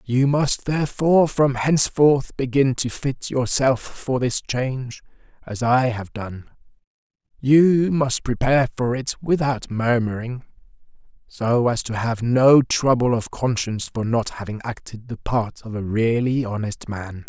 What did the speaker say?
You must therefore from henceforth begin to fit yourself for this change, as I have done. You must prepare for it without murmuring, so as to have no trouble of conscience for not having acted the part of a really honest man.